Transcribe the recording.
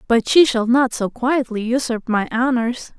But she shall not so quietly usurp my honors.